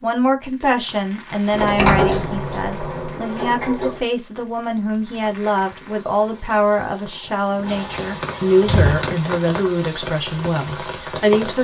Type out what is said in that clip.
"One more confession, and then I am ready," he said, looking up into the face of the woman whom he had loved with all the power of a shallow nature. He knew her and her resolute expression well, and he took